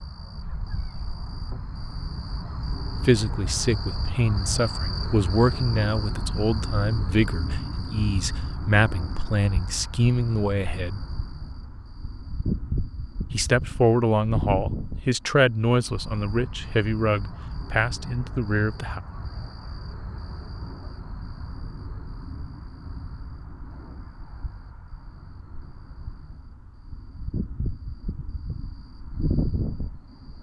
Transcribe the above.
physically sick with pain and suffering, was working now with its old-time vigor and ease, mapping, planning, scheming the way ahead. He stepped forward along the hall, his tread noiseless on the rich, heavy rug, passed into the rear of the house.